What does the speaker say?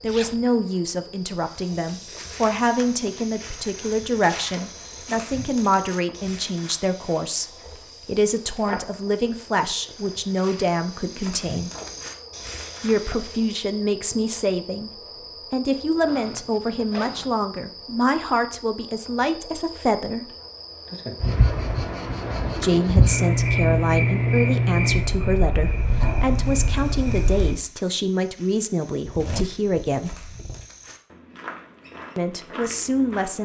There was no use of interrupting them, for having taken a particular direction, nothing can moderate and change their course. It is a torrent of living flesh which no dam could contain. Your profusion makes me saving, and if you lament over him much longer, my heart will be as light as a feather. Jane had sent Caroline an early answer to her letter, and was counting the days till she might reasonably hope to hear again. Was soon lessened